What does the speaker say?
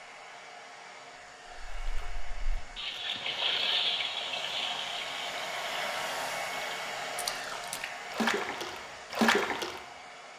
(no speech)